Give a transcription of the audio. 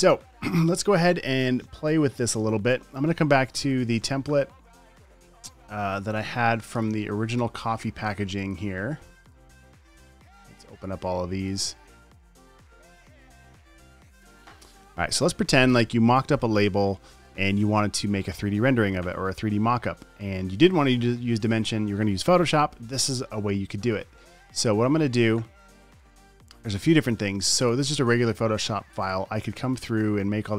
So let's go ahead and play with this a little bit. I'm going to come back to the template that I had from the original coffee packaging here. Let's open up all of these. All right, so let's pretend like you mocked up a label and you wanted to make a 3D rendering of it or a 3D mockup, and you didn't want to use Dimension. You're going to use Photoshop. This is a way you could do it. So what I'm going to do, there's a few different things. So this is just a regular Photoshop file. I could come through and make all